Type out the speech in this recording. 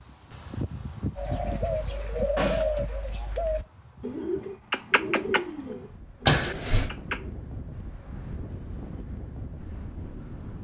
(no speech)